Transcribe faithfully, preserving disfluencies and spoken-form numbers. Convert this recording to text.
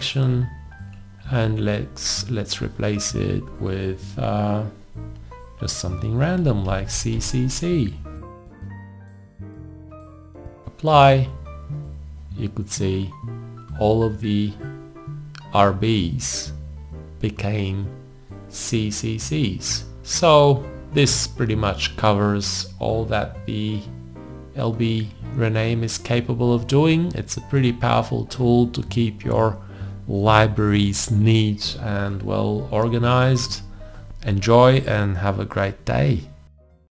and let's let's replace it with uh, just something random like C C C. Apply. You could see all of the R Bs became C C Cs. So this pretty much covers all that the L B rename is capable of doing. It's a pretty powerful tool to keep your libraries neat and well organized. Enjoy and have a great day.